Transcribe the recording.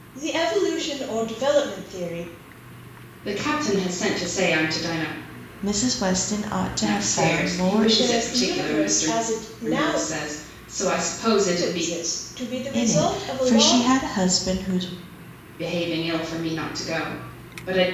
The evolution or development theory. The captain has sent to say I'm to dine out. Mrs. Weston ought to have found more says, so I suppose it would be to be the result of a for she had a husband who's behaving ill for me not to go. But